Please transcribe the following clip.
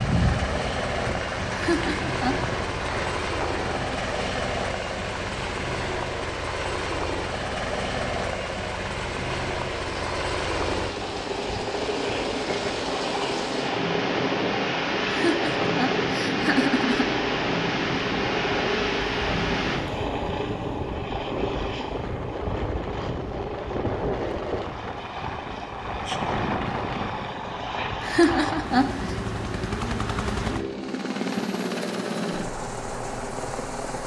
(no speech)